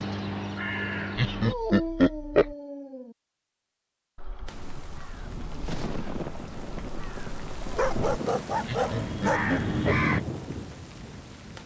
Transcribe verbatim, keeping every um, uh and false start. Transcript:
(no speech)